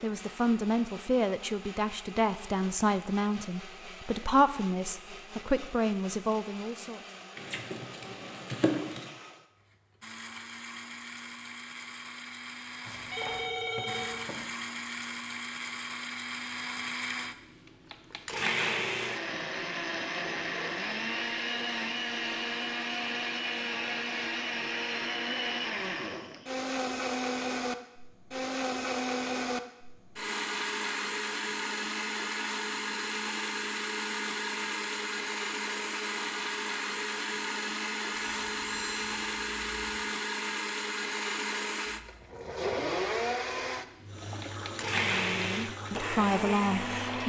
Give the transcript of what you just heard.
There was the fundamental fear that she would be dashed to death down the side of the mountain, but apart from this, her quick brain was evolving all sorts. Cry of alarm.